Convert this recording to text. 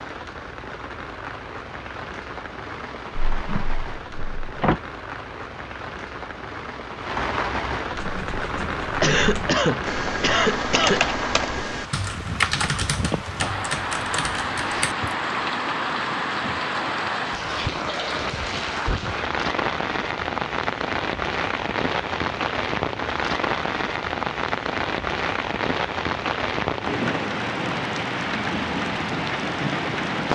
(no speech)